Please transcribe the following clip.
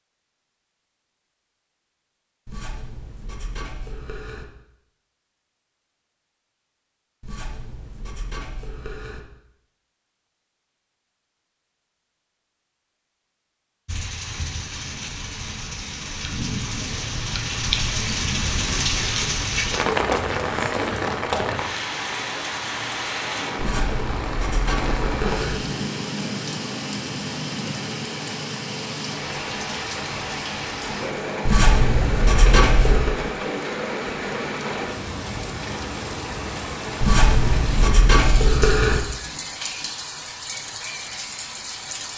(no speech)